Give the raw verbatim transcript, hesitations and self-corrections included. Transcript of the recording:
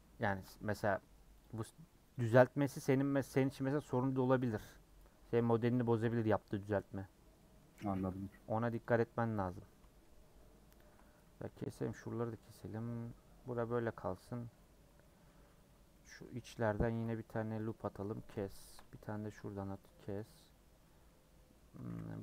Yani mesela bu düzeltmesi senin senin için mesela sorun da olabilir. Senin modelini bozabilir yaptığı düzeltme. Anladım. Ona dikkat etmen lazım. Ya keselim, şuraları da keselim. Bura böyle kalsın. Şu içlerden yine bir tane loop atalım, kes. Bir tane de şuradan at, kes. Hmm,